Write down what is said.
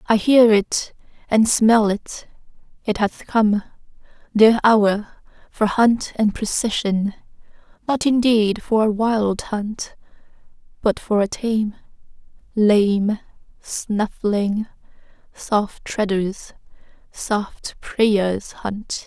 I hear it and smell it. It hath come, their hour for hunt and procession, not indeed for a wild hunt, but for a tame, lame, snuffling, soft treaders, soft prayers hunt.